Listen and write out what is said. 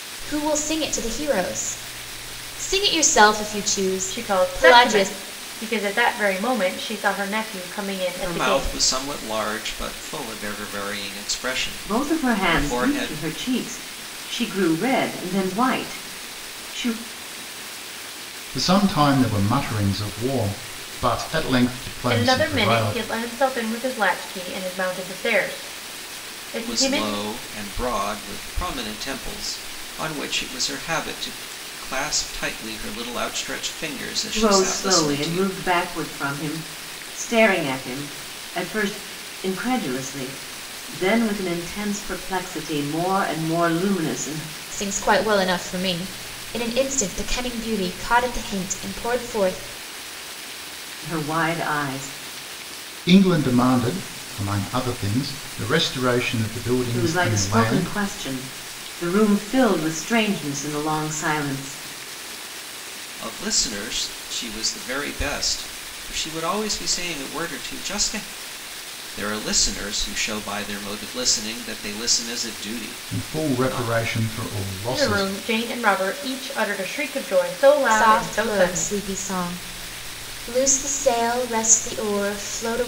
Who will sing it to the heroes? Sing it yourself if you choose. She called Pelagius, because at that very moment she saw her nephew coming in at the gate. Her mouth was somewhat large, but full of ever-varying expression. Both of her hands reached to her cheeks. She grew red and then white. For some time there were mutterings of war, but at length diplomacy prevailed. In another minute he had let himself in with his latchkey and had mounted the stairs. It was low and broad, with prominent temples, on which it was her habit to clasp tightly her little outstretched fingers as she sat slowly and moved backward from him, staring at him, at first incredulously, then with an intense perplexity more and more luminous and... Sings quite well enough for me. In an instant the cunning beauty caught at the hint and poured forth her wide eyes. England demanded, among other things, the restoration of the buildings. It was like a spoken question, the room filled with strangeness in the long silence. Of listeners, she was the very best, for she would always be saying a word or two just to... There are listeners who show by their mode of listening that they listen as a duty. In full reparation for all losses. In the room, Jane and Robert each uttered a shriek of joy so loud and so sudden. Sleepy song. Loose the sail, rest the oar, float away.